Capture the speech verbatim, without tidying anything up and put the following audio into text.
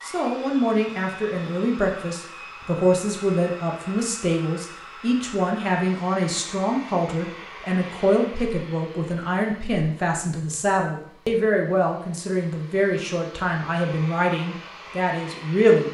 So one morning after an early breakfast, the horses were led up from the stables, each one having on a strong halter and a coiled picket rope with an iron pin fastened to the saddle. Very well, considering the very short time I had been riding. That is really